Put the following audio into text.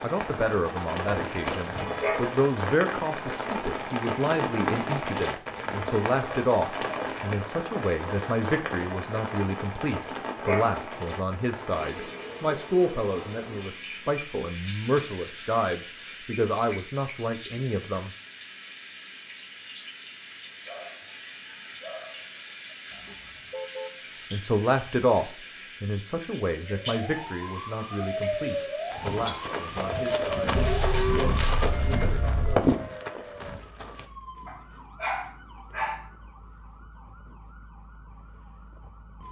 I got the better of him on that occasion, but those Verkhoffs stupid, he was lively and impudent, and so laughed it off, and in such a way that my victory was not really complete. The laugh was on his side. My schoolfellows met me with spiteful and merciless gibes, because I was not like any of them. And so laughed it off, and in such a way that my victory was not really complete. The laugh was on his side.